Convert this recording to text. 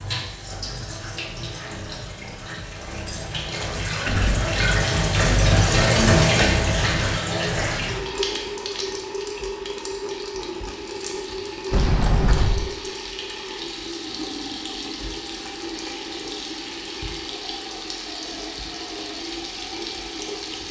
(no speech)